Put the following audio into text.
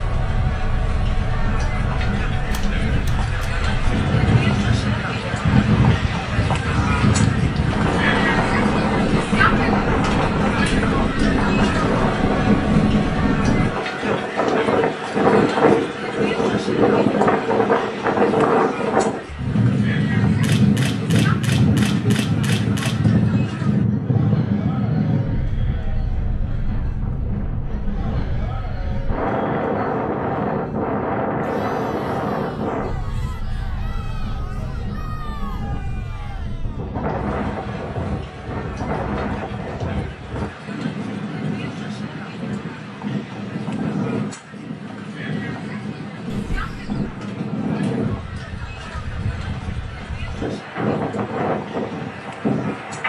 (no speech)